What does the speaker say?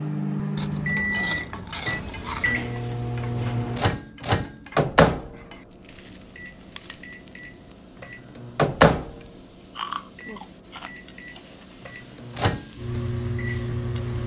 (no speech)